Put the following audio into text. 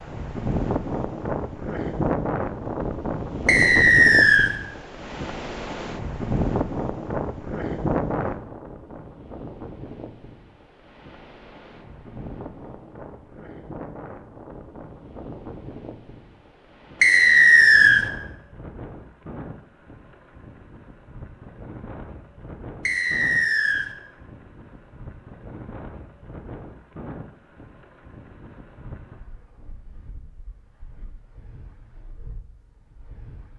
(no speech)